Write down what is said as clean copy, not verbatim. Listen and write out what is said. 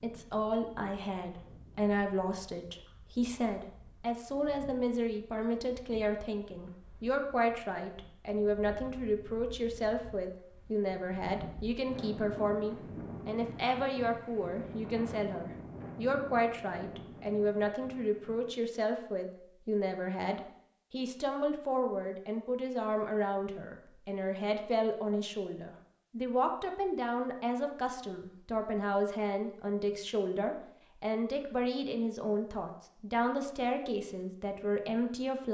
It's all I had, and I've lost it, he said, as soon as the misery permitted clear thinking. You're quite right, and you have nothing to reproach yourself with. You never had. You can keep her for me. And if ever you are poor, you can sell her. You're quite right, and you have nothing to reproach yourself with. You never had. He stumbled forward and put his arm around her, and her head fell on his shoulder. They walked up and down as of custom, Torpenhow's hand on Dick's shoulder, and Dick buried in his own thoughts, down the staircases that were empty of